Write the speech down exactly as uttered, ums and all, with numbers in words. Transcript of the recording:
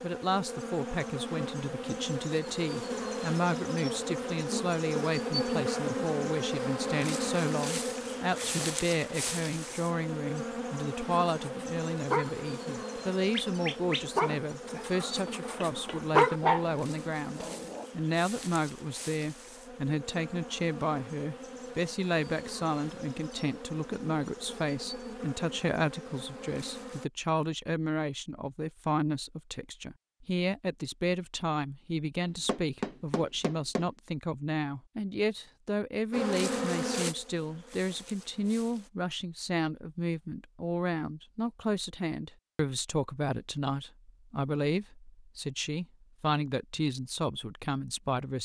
But at last the four packers went into the kitchen to their tea, and Margaret moved stiffly and slowly away from the place in the hall where she had been standing so long, out through the bare, echoing drawing room into the twilight of the early November evening. The leaves were more gorgeous than ever. The first touch of frost would lay them all low on the ground. And now that Margaret was there and had taken a chair by her, Bessie lay back silent and content to look at Margaret's face and touch her articles of dress with the childish admiration of their fineness of texture. Here, at this bed of time, he began to speak of what she must not think of now. And yet, though every leaf may seem still, there is a continual rushing sound of movement all round, not close at hand. Rivers talk about it tonight, I believe, said she, finding that tears and sobs would come in spite of her